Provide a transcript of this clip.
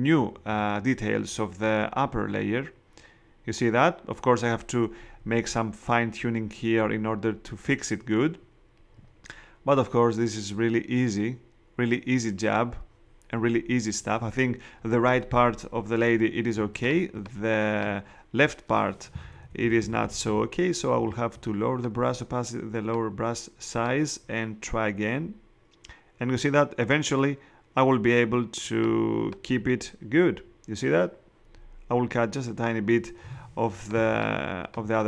new details of the upper layer. You see that? Of course, I have to make some fine-tuning here in order to fix it good. But of course, this is really easy job and really easy stuff. I think the right part of the lady, it is okay. The left part, it is not so okay. So I will have to lower the brush opacity, the lower brush size, and try again. And you see that eventually I will be able to keep it good. You see that? I will cut just a tiny bit of the other